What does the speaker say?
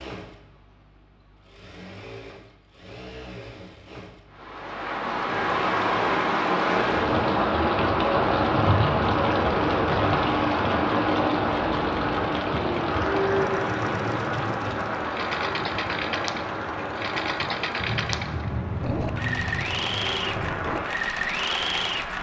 (no speech)